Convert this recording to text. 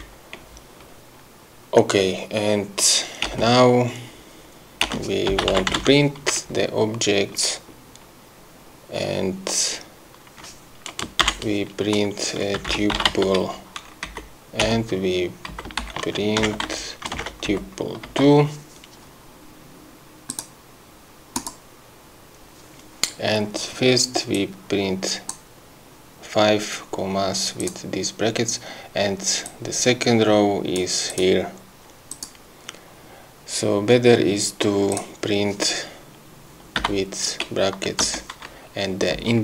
Okay, and now we want to print the objects, and we print a tuple, and we print tuple 2, and first we print 5 commas with these brackets, and the second row is here. So better is to print with brackets, and the